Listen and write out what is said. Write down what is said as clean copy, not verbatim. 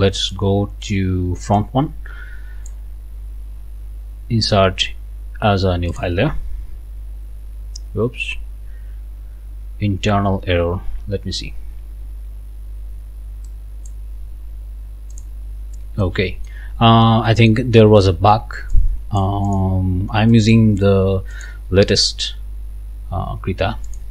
let's go to front one, insert as a new file there. Oops, internal error. Let me see. Okay, I think there was a bug. I'm using the latest Krita